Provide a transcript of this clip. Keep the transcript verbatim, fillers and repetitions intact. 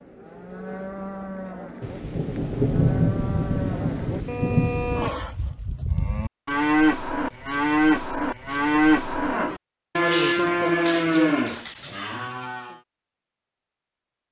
(no speech)